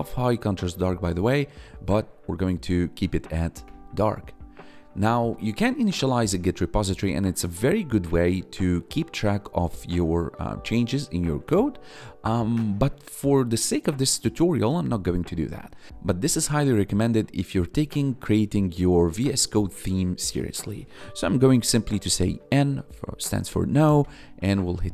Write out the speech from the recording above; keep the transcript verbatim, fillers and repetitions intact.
of high contrast dark, by the way, but we're going to keep it at dark. Now, you can initialize a Git repository, and it's a very good way to keep track of your uh, changes in your code. Um, but for the sake of this tutorial, I'm not going to do that. But this is highly recommended if you're taking creating your V S Code theme seriously. So I'm going simply to say N for, stands for no, and we'll hit